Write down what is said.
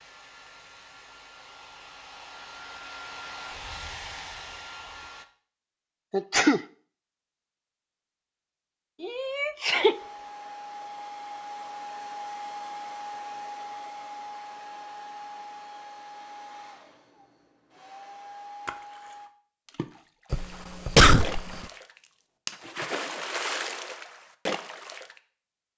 (no speech)